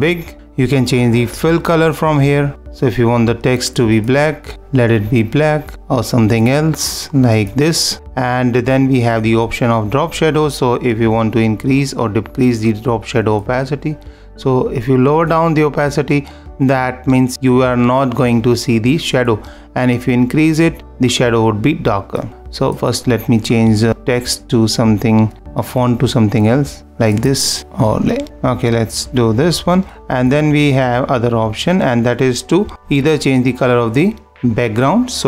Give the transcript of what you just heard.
big. You can change the fill color from here. So if you want the text to be black, let it be black or something else like this. And then we have the option of drop shadow. So if you want to increase or decrease the drop shadow opacity. So if you lower down the opacity, that means you are not going to see the shadow. And if you increase it, the shadow would be darker. So first let me change the text to something, a font to something else like this, or okay, let's do this one. And then we have other option, and that is to either change the color of the background. So